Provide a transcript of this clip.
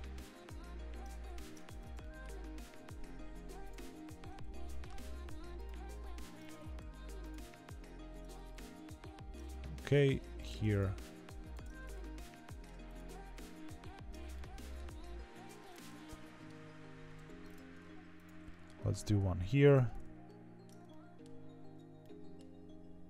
Okay, here. Let's do one here.